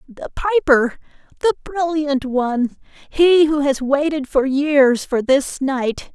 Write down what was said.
The piper, the brilliant one, he who has waited for years for this night,